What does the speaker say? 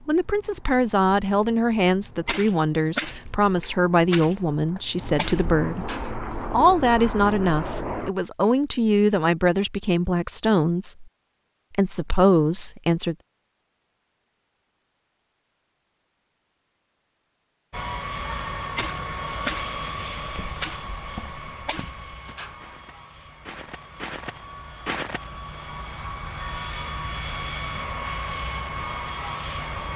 When the Princess Parizade held in her hands the 3 wonders promised her by the old woman, she said to the bird: "All that is not enough. It was owing to you that my brothers became black stones." "And suppose," answered